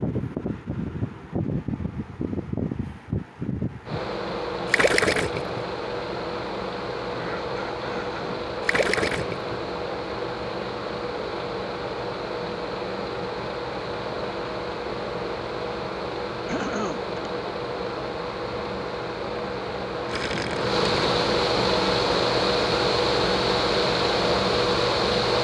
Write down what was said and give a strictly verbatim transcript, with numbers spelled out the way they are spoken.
(no speech)